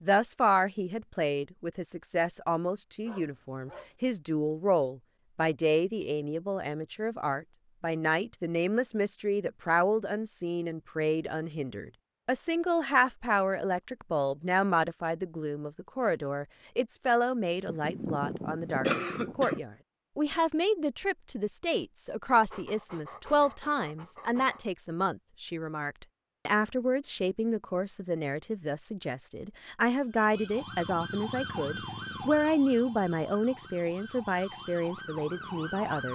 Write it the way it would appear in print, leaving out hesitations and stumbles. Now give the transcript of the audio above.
Thus far, he had played, with a success almost too uniform, his dual role. By day, the amiable amateur of art. By night, the nameless mystery that prowled unseen and preyed unhindered. A single half-power electric bulb now modified the gloom of the corridor. Its fellow made a light blot on the darkness of the courtyard. We have made the trip to the States across the isthmus 12 times, and that takes a month, she remarked. Afterwards, shaping the course of the narrative thus suggested, I have guided it as often as I could, where I knew by my own experience or by experience related to me by others,